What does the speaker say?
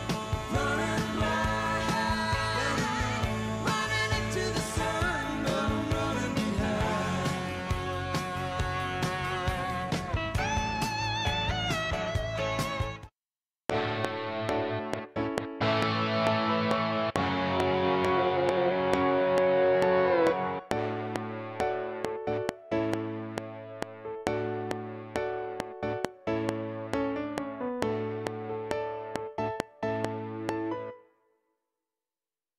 (no speech)